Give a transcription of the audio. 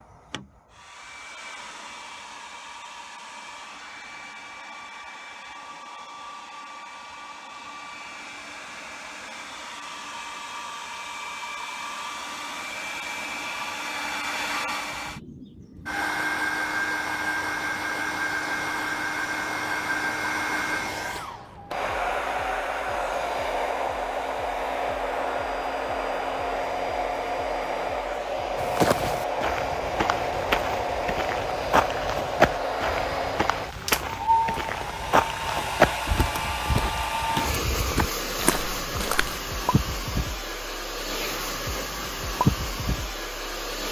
(no speech)